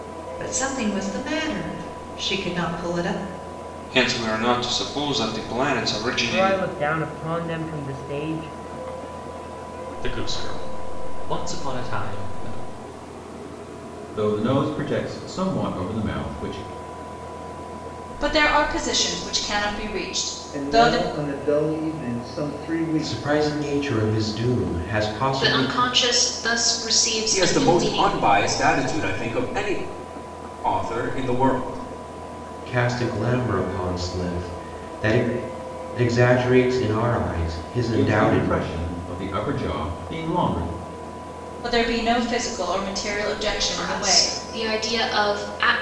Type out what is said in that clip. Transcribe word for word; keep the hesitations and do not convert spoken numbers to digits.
But something was the matter. She could not pull it up. Hence we are not to suppose that the planets originated... Before I looked down upon them from the stage. The Goose Girl. Once upon a time... Though the nose projects somewhat over the mouth, which... But there are positions which cannot be reached. And though now, on a dull evening, some three weeks... The surprising nature of his doom has possibly... The unconscious thus receives... He has the most meaning. Unbiased attitude, I think, of any author in the world. Cast a glamour upon Slith that it exaggerates in our eyes his undoubted impression of the upper jaw being longer. Will there be no physical or material objection in the way? The idea of